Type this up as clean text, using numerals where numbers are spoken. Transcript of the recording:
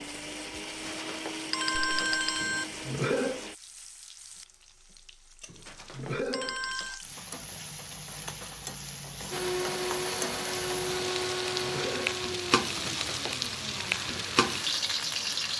(no speech)